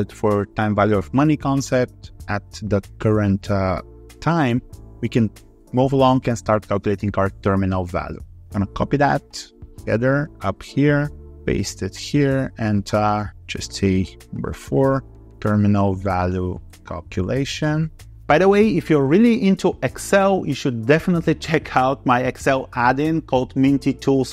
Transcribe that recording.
for time value of money concept at the current time, we can move along and start calculating our terminal value. I'm going to copy that together up here, paste it here, and just say number 4, terminal value calculation. By the way, if you're really into Excel, you should definitely check out my Excel add-in called Minty Tools